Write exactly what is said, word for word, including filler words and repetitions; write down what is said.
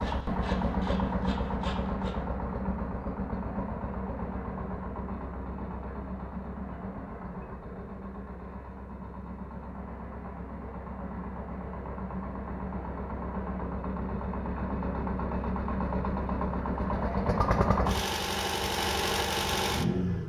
(no speech)